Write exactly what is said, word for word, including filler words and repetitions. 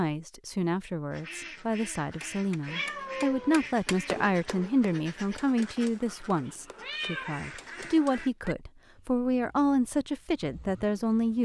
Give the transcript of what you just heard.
soon afterwards by the side of Selina. "I would not let Mister Ireton hinder me from coming to you this once," she cried, "do what he could, for we are all in such a fidget that there's only you